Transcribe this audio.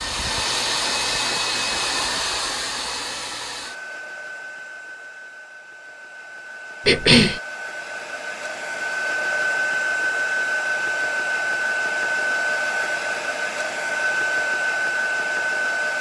(no speech)